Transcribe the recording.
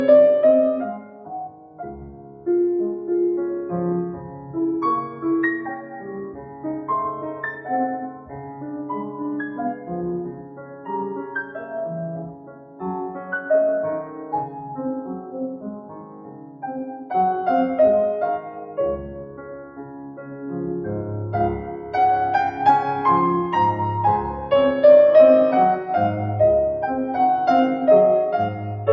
(no speech)